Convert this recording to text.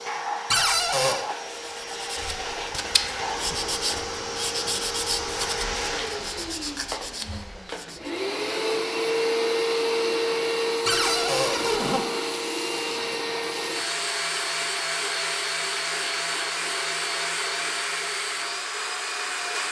(no speech)